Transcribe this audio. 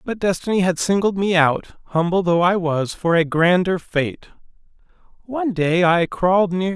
But destiny had singled me out, humble though I was, for a grander fate. One day I crawled near